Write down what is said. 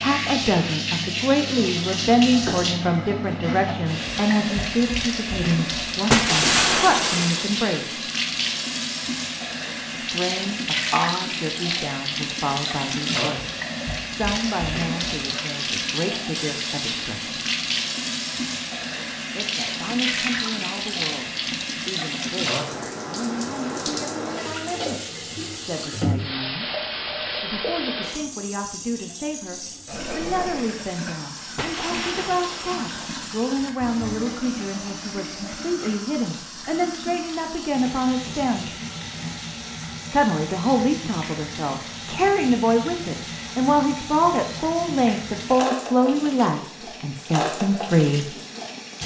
Half a dozen of the great leaves were bending toward him from different directions, and as he stood hesitating, one of them clutched him in its embrace. A strain of odd, jerky sounds was followed by these words, sung by a man who was carrying the great figure of his dress. It's the finest country in all the world, even this. Said the shaggy man. But before you could think what he ought to do to save her, another leaf bent down and pulled the glass pot, rolling around the little creature until she was completely hidden, and then straightened up again upon its stem. Suddenly, the whole leaf toppled herself, carrying the boy with it, and while he sprawled at full length, the fold slowly relaxed and set him free.